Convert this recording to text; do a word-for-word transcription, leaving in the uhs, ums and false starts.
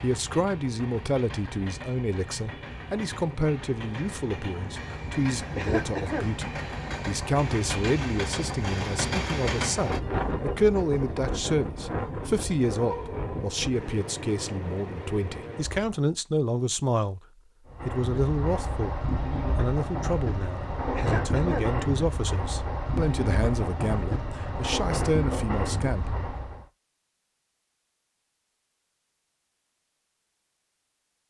He ascribed his immortality to his own elixir and his comparatively youthful appearance to his water of beauty, his countess readily assisting him by speaking of her son, a colonel in the Dutch service, fifty years old, while she appeared scarcely more than twenty. His countenance no longer smiled. It was a little wrathful and a little troubled now, as he turned again to his officers. Into the hands of a gambler, a shyster and a female scamp.